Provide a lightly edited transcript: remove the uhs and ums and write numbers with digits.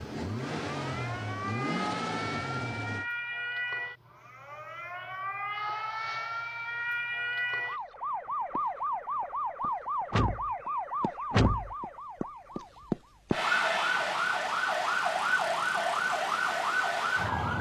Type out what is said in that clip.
(no speech)